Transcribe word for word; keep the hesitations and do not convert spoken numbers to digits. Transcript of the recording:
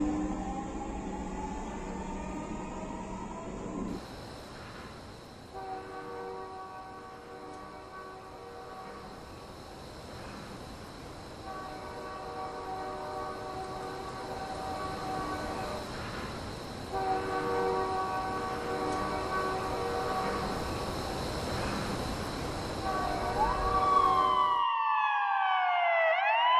(no speech)